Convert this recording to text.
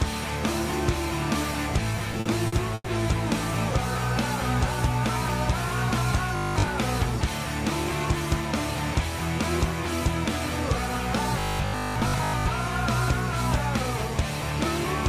(no speech)